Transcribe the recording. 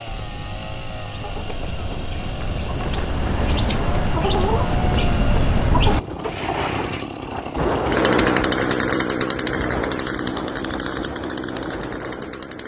(no speech)